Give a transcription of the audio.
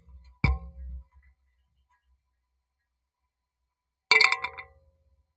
(no speech)